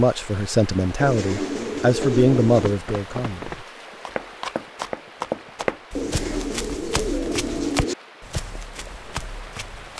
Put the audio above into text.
much for her sentimentality as for being the mother of Bill Conway.